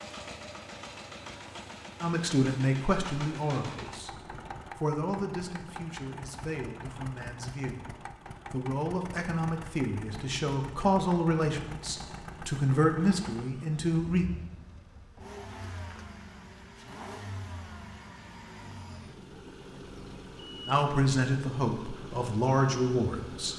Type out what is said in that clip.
Comic student may question the oracles, for though the distant future is veiled from man's view, the role of economic theory is to show causal relations, to convert mystery into Now presented the hope of large rewards.